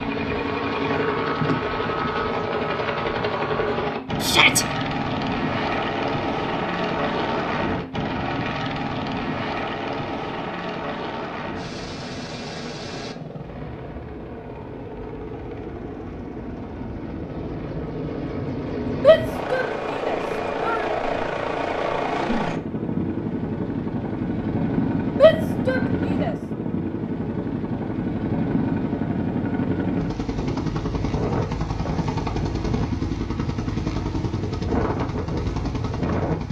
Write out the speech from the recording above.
Shit!